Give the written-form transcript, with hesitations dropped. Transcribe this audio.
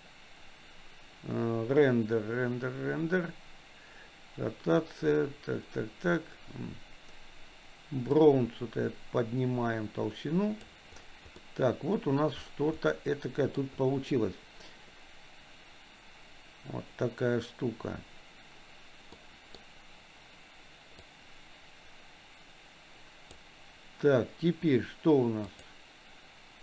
Рендер. Ротация. Так. Бронз. Вот это поднимаем толщину. Так, вот у нас что-то этакое тут получилось. Вот такая штука. Так, теперь что у нас?